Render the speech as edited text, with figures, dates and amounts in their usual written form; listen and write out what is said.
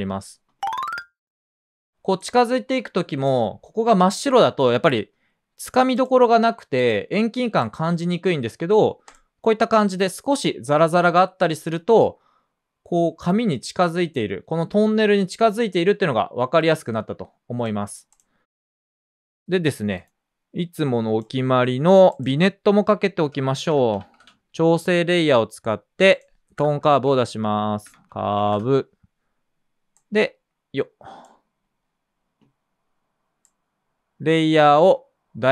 ります。こう近づいていくときも、ここが真っ白だとやっぱり掴みどころがなくて遠近感感じにくいんですけど、こういった感じで少しザラザラがあったりすると、こう紙に近づいている、このトンネルに近づいているっていうのが分かりやすくなったと思います。でですね、いつものお決まりのビネットもかけておきましょう。調整レイヤーを使ってトーンカーブを出します。カーブ。で、レイヤーを